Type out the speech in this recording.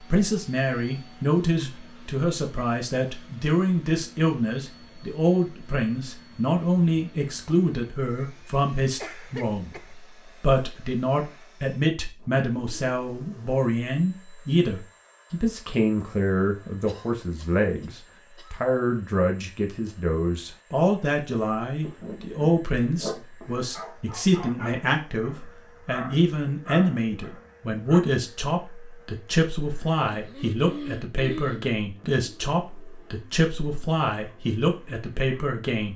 Princess Mary noticed to her surprise that during this illness the old prince not only excluded her from his throne, but did not admit Mademoiselle Bourienne either. "Keep his cane clear of the horse's legs. Tired drudge, get his dose." All that July the old prince was exceedingly active and even animated. When wood is chopped, the chips will fly. He looked at the paper again.